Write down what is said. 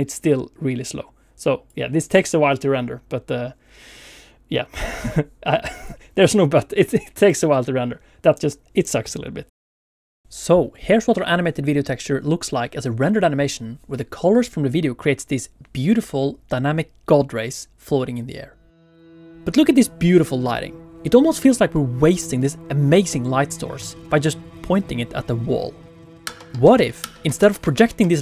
it's still really slow. So yeah, this takes a while to render, but yeah, there's no but. It takes a while to render. It sucks a little bit. So here's what our animated video texture looks like as a rendered animation, where the colors from the video creates these beautiful dynamic god rays floating in the air. But look at this beautiful lighting. It almost feels like we're wasting this amazing light source by just pointing it at the wall. What if, instead of projecting this